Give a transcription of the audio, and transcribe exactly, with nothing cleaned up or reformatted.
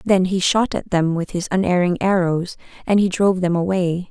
Then he shot at them with his unerring arrows, and he drove them away.